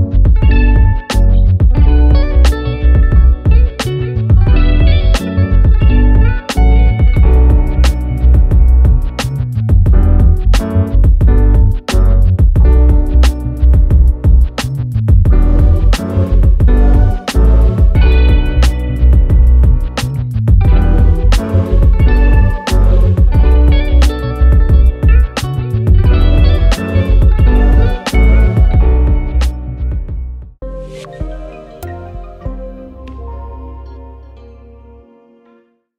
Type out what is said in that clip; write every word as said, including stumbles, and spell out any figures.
(no speech)